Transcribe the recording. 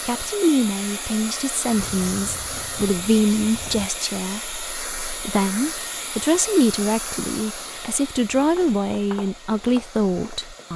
Captain Nemo finished his sentence with a vehement gesture. Then, addressing me directly, as if to drive away an ugly thought,